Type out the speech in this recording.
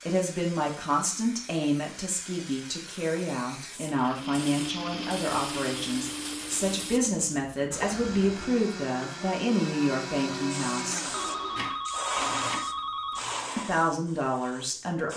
It has been my constant aim at Tuskegee to carry out, in our financial and other operations, such business methods as would be approved of by any New York banking house. $1,000 under